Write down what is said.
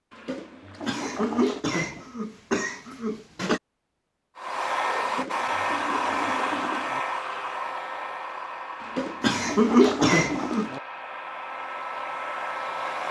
(no speech)